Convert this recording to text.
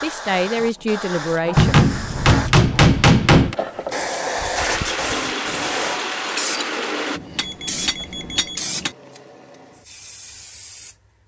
This day there is due deliberation.